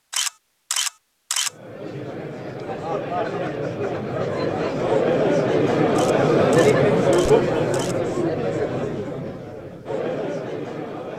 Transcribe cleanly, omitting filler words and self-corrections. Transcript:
(no speech)